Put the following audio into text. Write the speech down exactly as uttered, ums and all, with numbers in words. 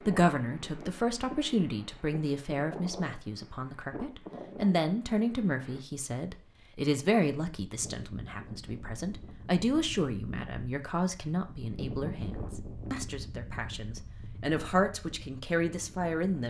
The governor took the first opportunity to bring the affair of Miss Matthews upon the carpet, and then, turning to Murphy, he said, "It is very lucky this gentleman happens to be present. I do assure you, madam, your cause cannot be in abler hands. Masters of their passions, and of hearts which can carry this fire in them